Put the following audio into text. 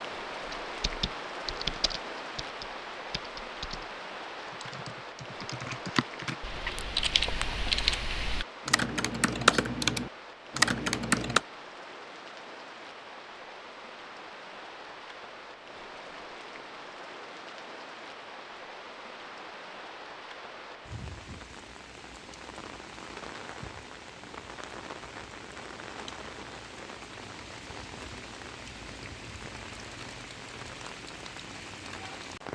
(no speech)